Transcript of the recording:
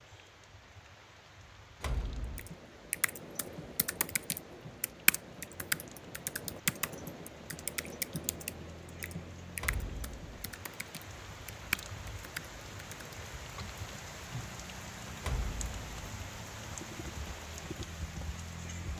(no speech)